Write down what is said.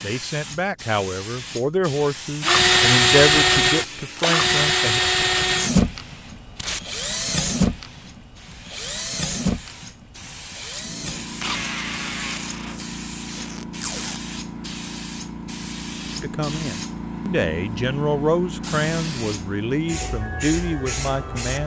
They sent back, however, for their horses and endeavored to get to Franklin. To come in. Today, General Rosecrans was relieved from duty with my command